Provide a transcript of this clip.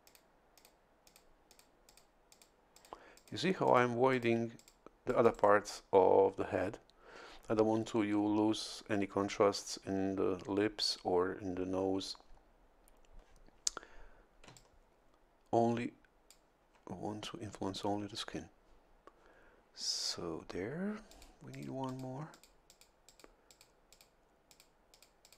You see how I'm voiding the other parts of the head? I don't want to lose any contrasts in the lips or in the nose. Only want to influence only the skin. So there, we need one more.